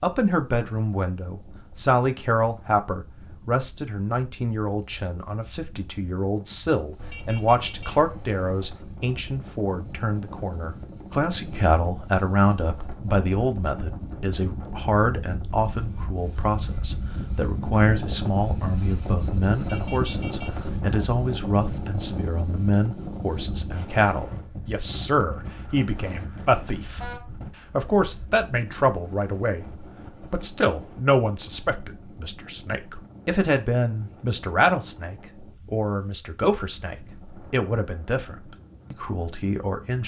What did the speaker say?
Up in her bedroom window Sally Carrol Happer rested her 19-year-old chin on a 52-year-old's sill and watched Clark Darrow's ancient Ford turn the corner. Classy cattle at a roundup by the old method is a hard and often cruel process that requires a small army of both men and horses and is always rough and severe on the men, horses, and cattle. Yes, sir, he became a thief. Of course, that made trouble right away. But still, no one suspected Mr. Snake. If it had been Mr. Rattlesnake or Mr. Gopher Snake, it would have been different. Cruelty or injury